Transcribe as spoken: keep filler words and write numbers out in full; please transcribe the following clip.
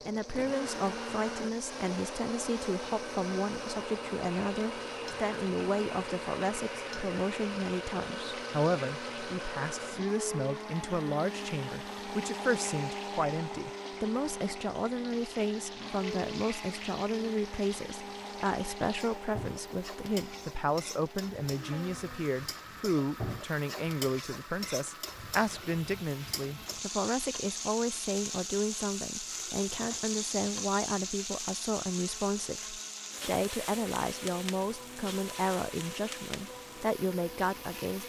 An appearance of flightiness and his tendency to hop from one subject to another stand in the way of the thoracic's promotion many times. However, we passed through the smoke into a large chamber, which at first seemed quite empty. The most extraordinary things from the most extraordinary places are a special preference with him. The palace opened and the genius appeared, who, turning angrily to the princess, asked indignantly, "The thoracic is always saying or doing something, and can't understand why other people are so unresponsive. Dare to analyze your most common error in judgment, that you may guard against